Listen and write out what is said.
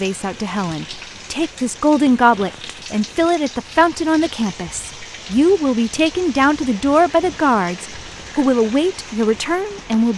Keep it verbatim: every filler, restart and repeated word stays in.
face out to Helen. Take this golden goblet and fill it at the fountain on the campus. You will be taken down to the door by the guards, who will await your return and will